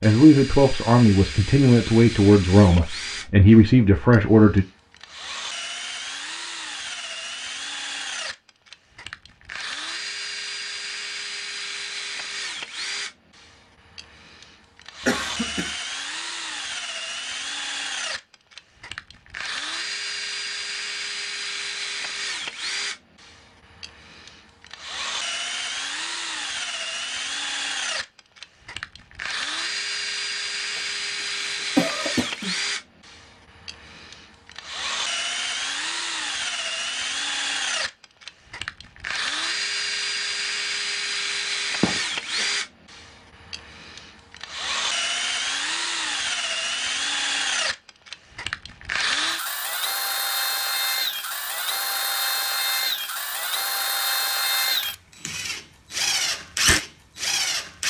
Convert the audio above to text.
As Louis XII's army was continuing its way towards Rome, and he received a fresh order to